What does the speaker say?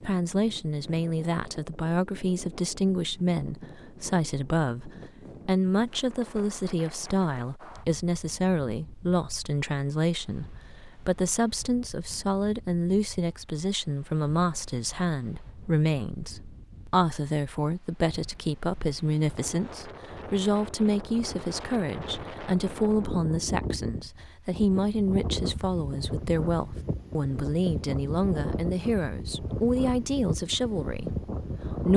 translation is mainly that of the biographies of distinguished men cited above, and much of the felicity of style is necessarily lost in translation, but the substance of solid and lucid exposition from a master's hand remains. Arthur, therefore, the better to keep up his munificence, resolved to make use of his courage, and to fall upon the Saxons, that he might enrich his followers with their wealth. One believed any longer in the heroes or the ideals of chivalry,